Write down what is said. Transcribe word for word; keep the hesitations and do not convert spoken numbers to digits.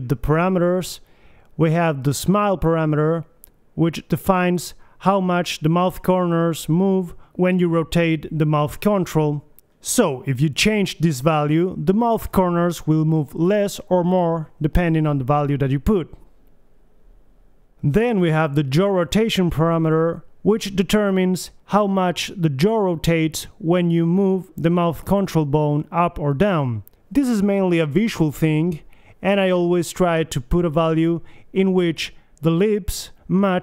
the parameters, we have the smile parameter, which defines how much the mouth corners move when you rotate the mouth control. So if you change this value, the mouth corners will move less or more depending on the value that you put. Then we have the jaw rotation parameter, which determines how much the jaw rotates when you move the mouth control bone up or down. This is mainly a visual thing, and I always try to put a value in which the lips match